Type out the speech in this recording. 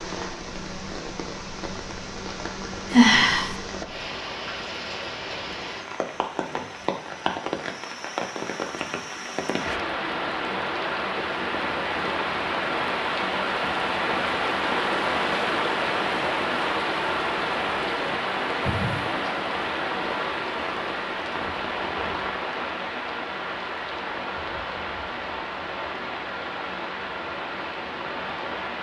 (no speech)